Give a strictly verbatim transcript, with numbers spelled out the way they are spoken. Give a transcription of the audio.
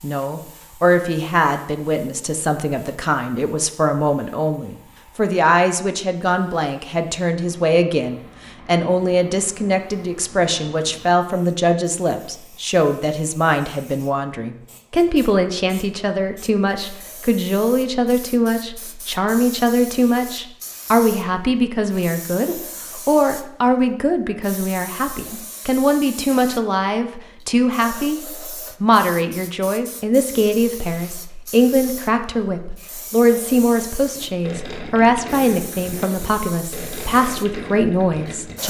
No, or if he had been witness to something of the kind, it was for a moment only, for the eyes which had gone blank had turned his way again, and only a disconnected expression which fell from the judge's lips showed that his mind had been wandering. Can people enchant each other too much, cajole each other too much, charm each other too much? Are we happy because we are good? Or are we good because we are happy? Can one be too much alive, too happy? Moderate your joy. In this gaiety of Paris, England cracked her whip. Lord Seymour's post-chaise, harassed by a nickname from the populace, passed with great noise.